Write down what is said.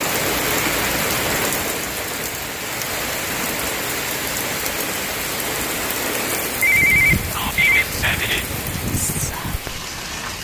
(no speech)